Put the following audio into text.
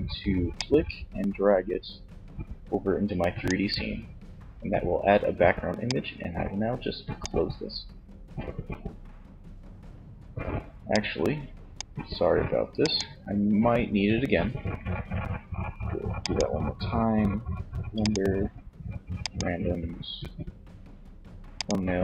to click and drag it over into my 3D scene, and that will add a background image, and I will now just close this. Actually, sorry about this, I might need it again. We'll do that one more time. Render, randoms, thumbnail.